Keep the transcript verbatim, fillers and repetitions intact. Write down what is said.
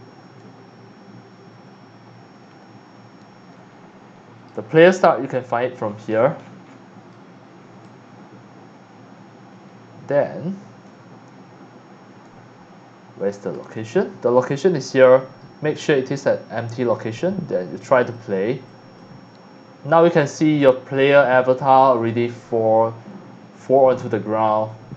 The player start, you can find it from here. Then, where's the location? The location is here. Make sure it is at empty location. Then you try to play. Now you can see your player avatar already fall, fall onto the ground.